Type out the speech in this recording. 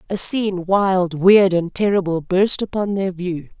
A scene wild, weird, and terrible burst upon their view.